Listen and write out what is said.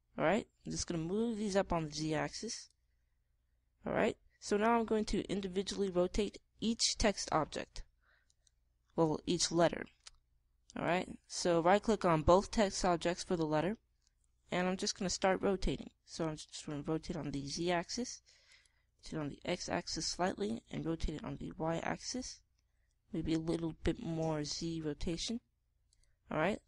Alright, I'm just going to move these up on the Z-axis. Alright, so now I'm going to individually rotate each text object. Well, each letter. Alright, so right click on both text objects for the letter, and I'm just going to start rotating. So I'm just going to rotate on the Z-axis, rotate on the X-axis slightly, and rotate it on the Y-axis. Maybe a little bit more Z rotation. Alright,